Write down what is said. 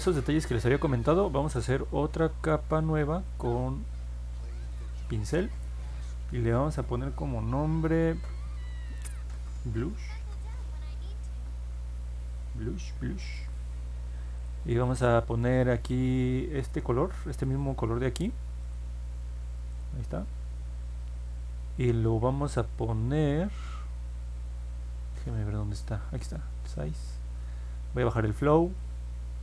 Esos detalles que les había comentado, vamos a hacer otra capa nueva con pincel y le vamos a poner como nombre blush y vamos a poner aquí este color, este mismo color de aquí, ahí está, y lo vamos a poner, déjenme ver dónde está, aquí está, size, voy a bajar el flow